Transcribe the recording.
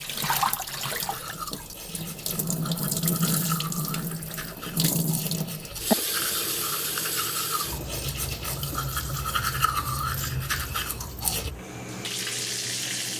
(no speech)